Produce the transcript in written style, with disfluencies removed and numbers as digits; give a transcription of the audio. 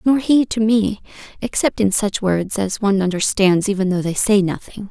nor he to me, except in such words as one understands even though they say nothing.